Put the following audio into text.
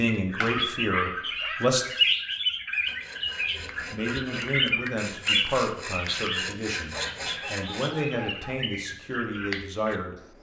in great fear, lest making agreement with them to depart upon certain conditions. And when they had obtained the security they desired,